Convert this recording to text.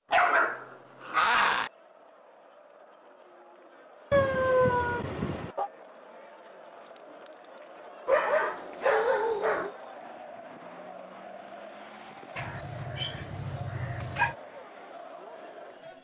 (no speech)